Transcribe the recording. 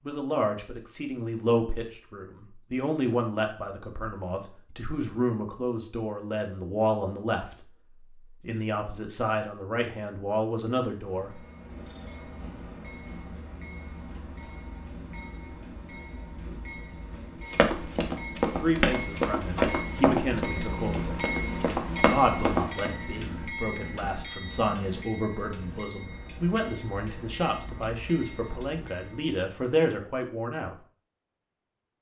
It was a large but exceedingly low pitched room, the only one let by the Kopernamovs, to whose room a closed door led in the wall on the left. In the opposite side on the right hand wall was another door. Three paces from him, he mechanically took hold of it. "God will not let it be," broke at last from Sonia's overburdened bosom. "We went this morning to the shops to buy shoes for Polenka and Lida, for theirs are quite worn out."